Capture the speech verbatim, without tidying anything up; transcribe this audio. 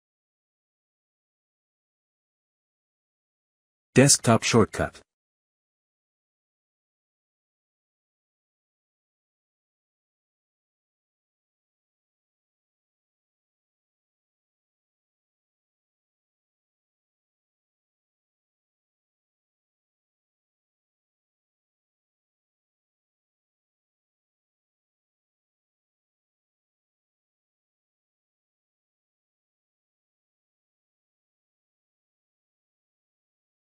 Desktop shortcut.